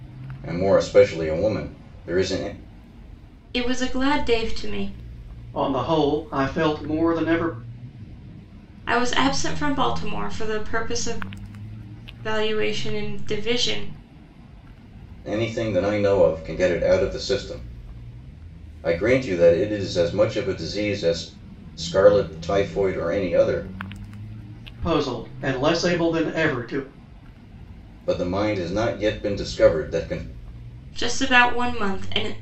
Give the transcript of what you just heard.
And more especially a woman. There isn't any. It was a glad day to me. On the whole, I felt more than ever. I was absent from Baltimore for the purpose of valuation and division. Anything that I know of can get it out of the system. I grant you that it is as much of a disease as scarlet, typhoid, or any other. Puzzled, and less able than ever to. But the mind has not yet been discovered that can... Just about 1 month, and